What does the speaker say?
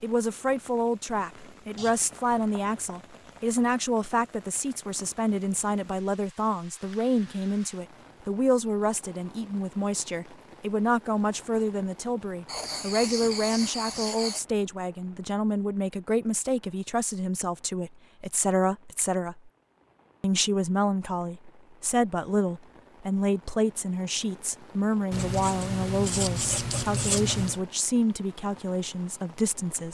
It was a frightful old track. It rests flat on the axle. It is an actual fact that the seats were suspended inside it by leather thongs. The rain came into it. The wheels were rusted and eaten with moisture. It would not go much further than the Tilbury. A regular ramshackle old stage wagon. The gentleman would make a great mistake if he trusted himself to it, etc., etc. She was melancholy, said but little, and laid plates in her sheets, murmuring the while in a low voice, calculations which seemed to be calculations of distances.